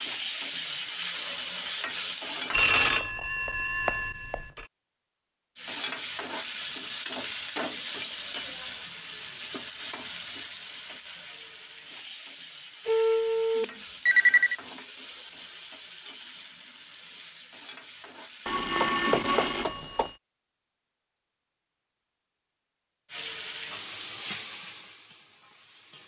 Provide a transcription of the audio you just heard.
(no speech)